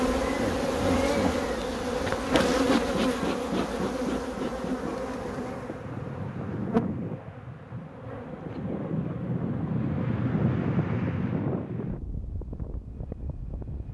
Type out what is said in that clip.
(no speech)